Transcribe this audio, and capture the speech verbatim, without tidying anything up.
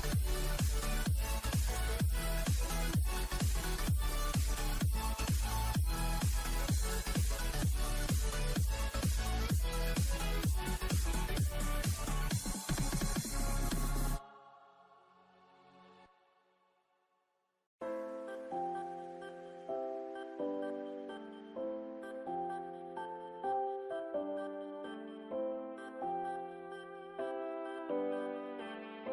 (no speech)